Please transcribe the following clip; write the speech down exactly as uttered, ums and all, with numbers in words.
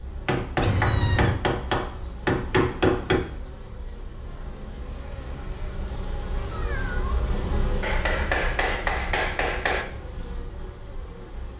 (no speech)